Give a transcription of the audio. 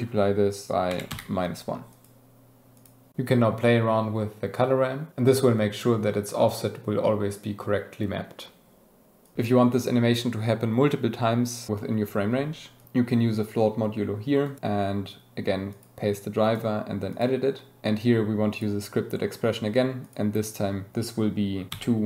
multiply this by -1. You can now play around with the color ramp, and this will make sure that its offset will always be correctly mapped. If you want this animation to happen multiple times within your frame range, you can use a float modulo here and again paste the driver and then edit it. And here we want to use a scripted expression again, and this time this will be 2